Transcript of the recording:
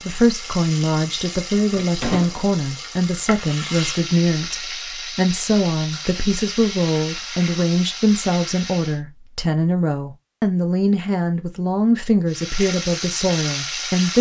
The first coin lodged at the further left-hand corner, and the second rested near it. And so on, the pieces were rolled and arranged themselves in order, 10 in a row. And the lean hand with long fingers appeared above the soil, and